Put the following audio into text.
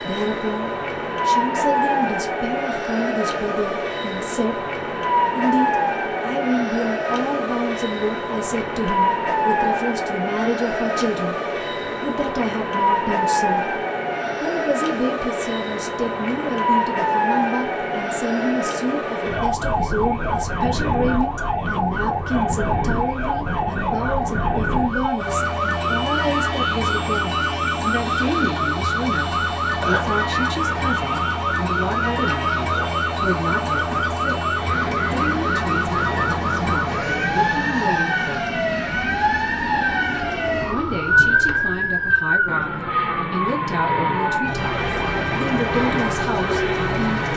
Therefore, Shamim said in despair from the despair there and said, "Indeed, I went beyond all bounds in what I said to him with reference to the marriage of our children. Would that I had not done so!" Then the Wazir bade his servants take Nur al Din to the Hammam bath and send him a suit of the best of his own especial raiment, and napkins and towelry, and bowls and perfume burners, and all else that was required. And there were three maidens women, Isa Chichi's cousin, and a lot of other maidens, who had not yet got sick, sitting on the trees by the edge of the swamp, looking and waiting for him. One day Chi climbed up a high rock and looked out over the tree tops. Then returned to his house, and